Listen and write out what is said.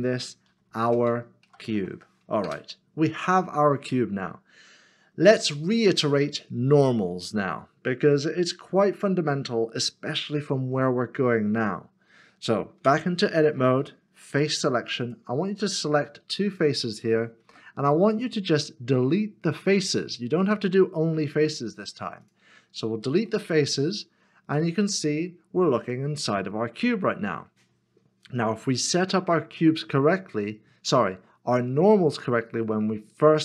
this our cube. All right, we have our cube now. Let's reiterate normals now, because it's quite fundamental, especially from where we're going now. So back into edit mode, face selection. I want you to select two faces here, and I want you to just delete the faces. You don't have to do only faces this time. So we'll delete the faces, and you can see we're looking inside of our cube right now. Now, if we set up our cubes correctly, our normals correctly when we first